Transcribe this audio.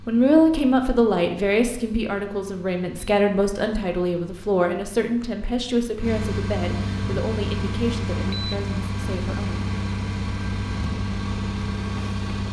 When Marilla came up for the light, various skimpy articles of raiment scattered most untidily over the floor, and a certain tempestuous appearance of the bed were the only indications of any presence save her own.